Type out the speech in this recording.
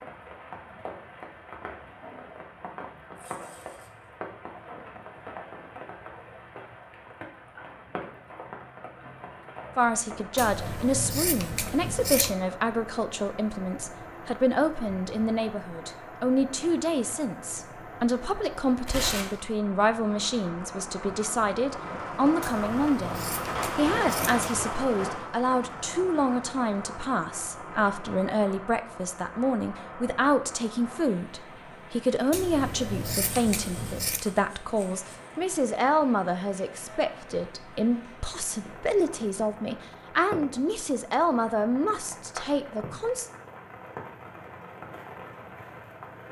Far as he could judge, in a swoon, an exhibition of agricultural implements had been opened in the neighbourhood only 2 days since, and a public competition between rival machines was to be decided on the coming Monday. He had, as he supposed, allowed too long a time to pass after an early breakfast that morning without taking food. He could only attribute the fainting fit to that cause. Mrs. Ellmother has expected impossibilities of me, and Mrs. Ellmother must take the